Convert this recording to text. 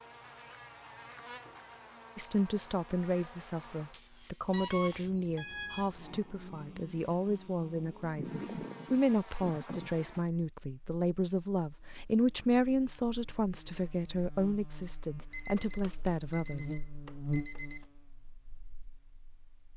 Hastened to stop and raise the sufferer. The Commodore drew near, half stupefied, as he always was in a crisis. We may not pause to trace minutely the labors of love, in which Marian sought at once to forget her own existence and to bless that of others.